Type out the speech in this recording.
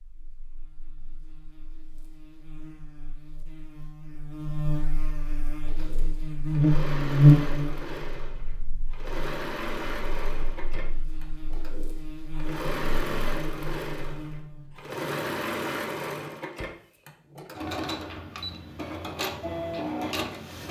(no speech)